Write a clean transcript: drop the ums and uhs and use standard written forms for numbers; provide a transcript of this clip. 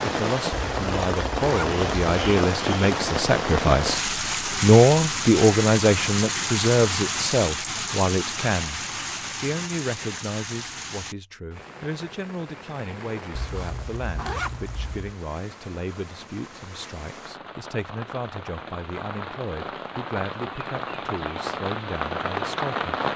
The philosopher can neither quarrel with the idealist who makes the sacrifice, nor the organisation that preserves itself while it can. He only recognises what is true. There is a general decline in wages throughout the land, which, giving rise to labour disputes and strikes, is taken advantage of by the unemployed, who gladly pick up the tools thrown down by the strikers.